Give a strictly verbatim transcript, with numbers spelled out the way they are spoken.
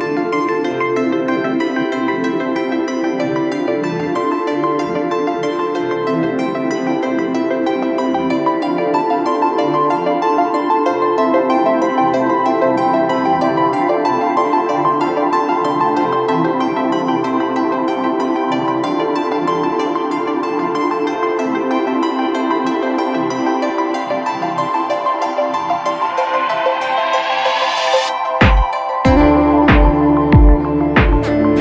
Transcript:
(no speech)